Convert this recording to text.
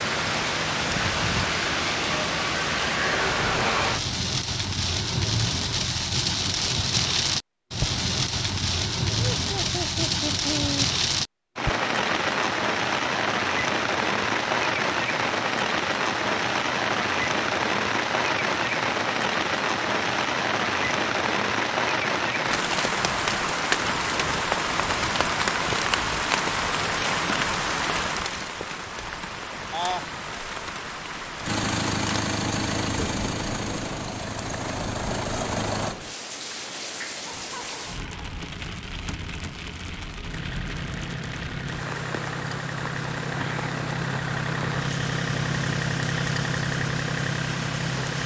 Uh,